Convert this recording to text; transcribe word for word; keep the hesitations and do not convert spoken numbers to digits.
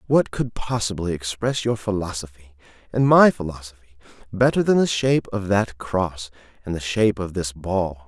What could possibly express your philosophy and my philosophy better than the shape of that cross and the shape of this ball